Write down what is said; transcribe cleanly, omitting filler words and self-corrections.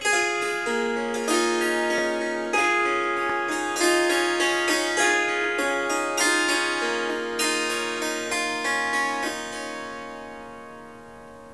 (no speech)